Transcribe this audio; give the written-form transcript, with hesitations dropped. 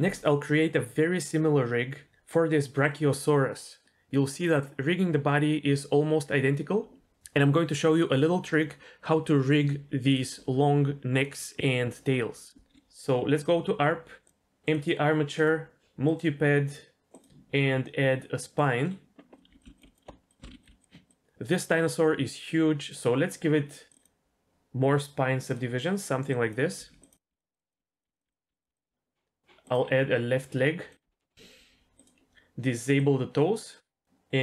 Next, I'll create a very similar rig for this Brachiosaurus. You'll see that rigging the body is almost identical. And I'm going to show you a little trick how to rig these long necks and tails. So let's go to ARP, empty armature, multiped, and add a spine. This dinosaur is huge, so let's give it more spine subdivisions, something like this. I'll add a left leg, disable the toes,